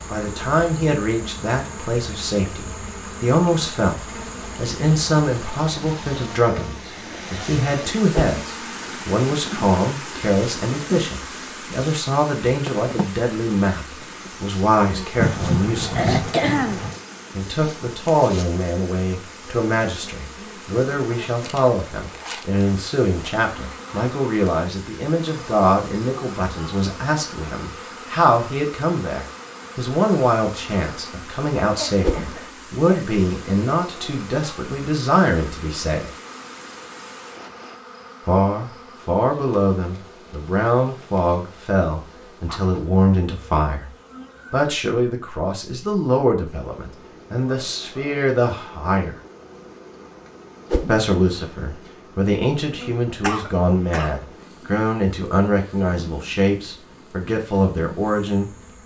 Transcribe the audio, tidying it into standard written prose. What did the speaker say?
By the time he had reached that place of safety, he almost felt, as in some impossible fit of drunkenness, that he had two heads. One was calm, careless, and efficient. The other saw the danger like a deadly map, was wise, careful, and useless, and took the tall young man away to a magistrate, whither we shall follow him in an ensuing chapter. Michael realized that the image of God in nickel buttons was asking him how he had come there. His one wild chance of coming out safely would be in not too desperately desiring to be saved. Far, far below them, the brown fog fell until it warmed into fire. But surely the cross is the lower development, and the sphere the higher. Professor Lucifer, were the ancient human tools gone mad, grown into unrecognizable shapes, forgetful of their origin,